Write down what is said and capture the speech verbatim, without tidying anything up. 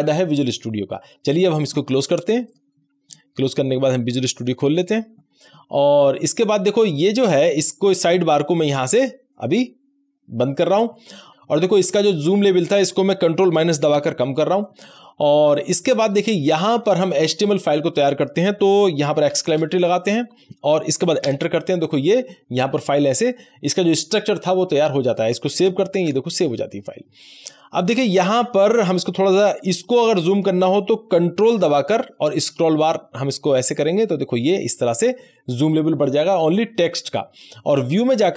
फायदा है visual studio का। चलिए अब हम इसको क्लोज करते हैं। क्लोज करने के बाद हम विजुअल स्टूडियो खोल लेते हैं और इसके बाद देखो ये जो है इसको साइड बार को मैं यहाँ से अभी बंद कर रहा हूँ और देखो इसका जो जूम लेवल था इसको मैं कंट्रोल माइनस दबाकर कम कर रहा हूँ। और इसके बाद देखिए यहाँ पर हम H T M L file को तैयार करते हैं, तो यहाँ पर एक्सक्लेमेटरी लगाते हैं और इसके बाद एंटर करते हैं। देखो ये यहाँ पर फाइल ऐसे इसका जो स्ट्रक्चर था वो तैयार हो जाता है। इसको सेव करते हैं, ये देखो सेव हो जाती है फाइल। अब देखिए यहाँ पर हम इसको थोड़ा सा इसको अगर जूम करना हो तो कंट्रोल दबाकर और स्क्रॉल बार हम इसको ऐसे करेंगे तो देखो ये इस तरह से जूम लेवल बढ़ जाएगा ओनली टेक्स्ट का। और व्यू में जाकर